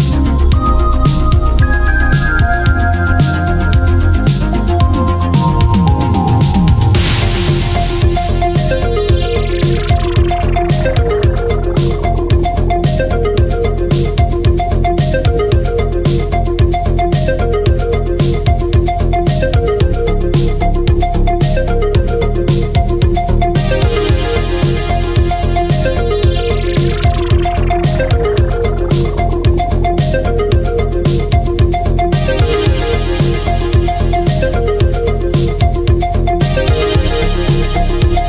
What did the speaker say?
(no speech)